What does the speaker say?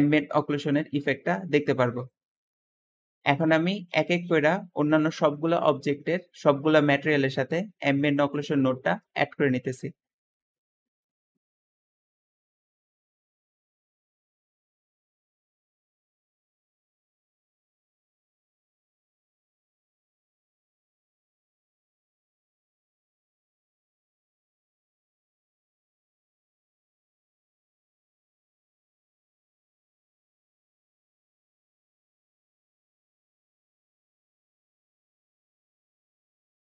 Ambient অক্লুশনের ইফেক্টটা দেখতে পারবো। এখন আমি এক এক করে অন্যান্য সবগুলো অবজেক্টের সবগুলো ম্যাটেরিয়ালের সাথে অ্যাম্বিয়েন্ট অক্লুশন নোডটা অ্যাড করে নিতেছি।